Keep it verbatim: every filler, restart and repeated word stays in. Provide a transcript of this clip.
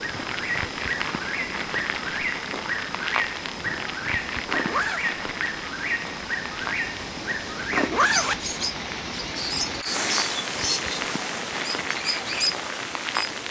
(no speech)